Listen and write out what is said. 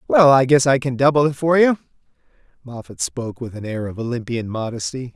"Well, I guess I can double it for you," Moffat spoke with an air of Olympian modesty.